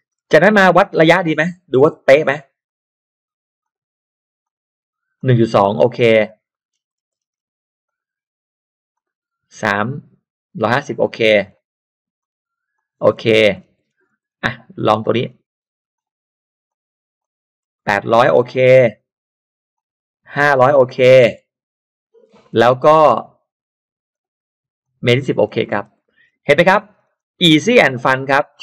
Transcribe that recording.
จากนั้นมาวัดระยะดีไหมดูว่าเป๊ะไหม 1.2 โอเค350โอเคอ่ะลองตัวนี้800โอเค500โอเคแล้วก็เมตรที่10โอเคครับเห็นไหมครับ easy and fun ครับ